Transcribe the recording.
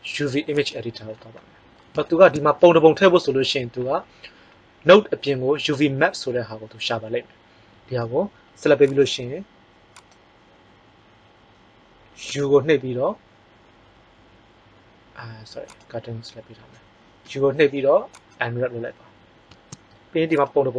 UV image editor တော့ပါမယ်သူကဒီမှာပုံတစ်ပုံထည့်ဖို့ဆိုလို့ရှိရင်သူက note အပြင်ကို UV map ဆိုတဲ့ဟာကိုသူရှာပါလိမ့်မယ်ဒီဟာကို select ပေးပြီးလို့ရှိရင် U ကိုနှိပ်ပြီးတော့sorry curtain select ပေးထားမယ် U ကိုနှိပ်ပြီးတော့ unwrap လုပ်လိုက်ပါပြီးရင်ဒီမှာပုံတစ်ပုံ